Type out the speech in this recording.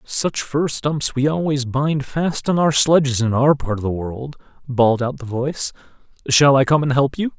Such fur stumps we always bind fast on our sledges in our part of the world, bawled out the voice. Shall I come and help you?